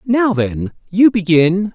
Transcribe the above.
Now then, you begin.